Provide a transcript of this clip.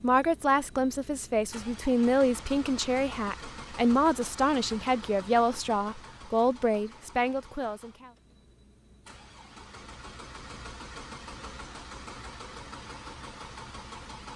Margaret's last glimpse of his face was between Lily's pink and cherry hat and Maud's astonishing headgear of yellow straw, gold braid, spangled quills, and calico.